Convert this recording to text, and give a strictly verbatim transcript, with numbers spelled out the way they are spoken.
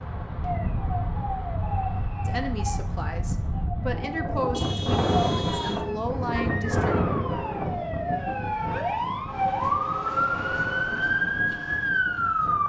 Enemy supplies, but interposed between the Romans and the low-lying district.